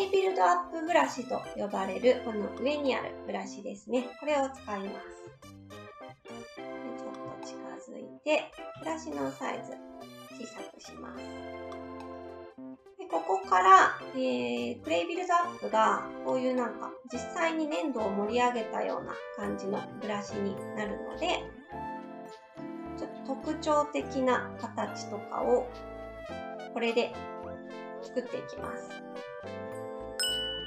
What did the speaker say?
ビルドアップブラシと呼ばれるこの上にあるブラシですね。これを使います。ちょっと近づいて、ブラシのサイズ小さくします。でここから、クレイビルドアップがこういうなんか実際に粘土を盛り上げたような感じのブラシになるので、ちょっと特徴的な形とかをこれで作っていきます。